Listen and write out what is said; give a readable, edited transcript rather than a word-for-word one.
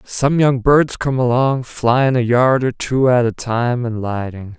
Some young birds come along, flying a yard or two at a time and lighting.